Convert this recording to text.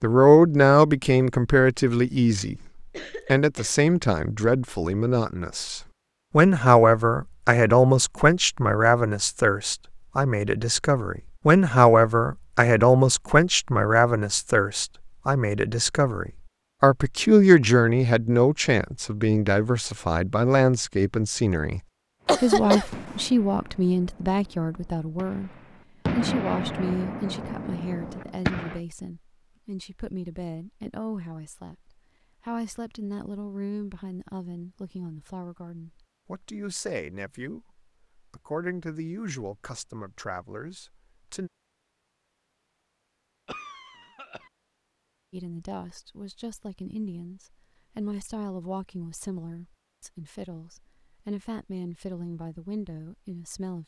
The road now became comparatively easy, and at the same time dreadfully monotonous. When, however, I had almost quenched my ravenous thirst, I made a discovery. Our peculiar journey had no chance of being diversified by landscape and scenery. His wife, she walked me into the backyard without a word, and she washed me, and she cut my hair to the edge of the basin, and she put me to bed, and oh, how I slept. How I slept in that little room behind the oven, looking on the flower garden. What do you say, nephew? According to the usual custom of travelers, to eat in the dust was just like an Indian's, and my style of walking was similar, and fiddles, and a fat man fiddling by the window in a smell of